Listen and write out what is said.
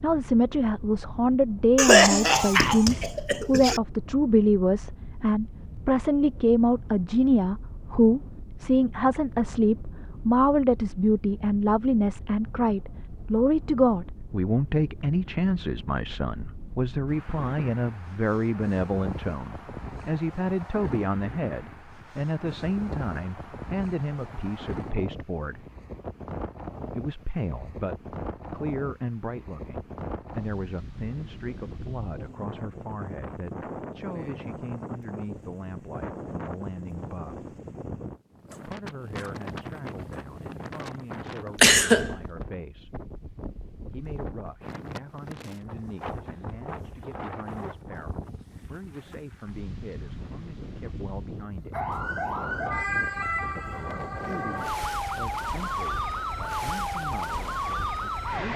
Now the cemetery was haunted day and night by jinns who were of the true believers, and presently came out a genia who, seeing Hassan asleep, marveled at his beauty and loveliness and cried, "Glory to God." "We won't take any chances, my son," was the reply in a very benevolent tone, as he patted Toby on the head, and at the same time handed him a piece of pasteboard. It was pale, but clear and bright-looking, and there was a thin streak of blood across her forehead that showed as she came underneath the lamplight from the landing above. Part of her hair had straggled down and hung in sort of by her face. He made a rush, half on his hands and knees, and managed to get behind this barrel, where he was safe from being hit as long as he kept well behind it.